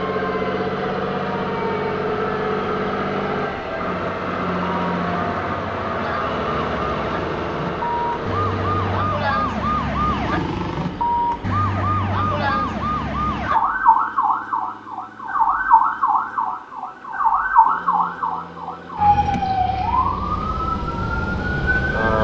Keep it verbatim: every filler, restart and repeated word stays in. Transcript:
(no speech)